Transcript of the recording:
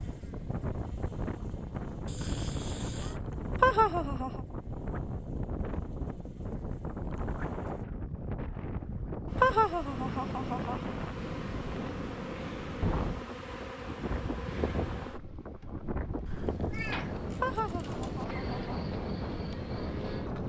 (no speech)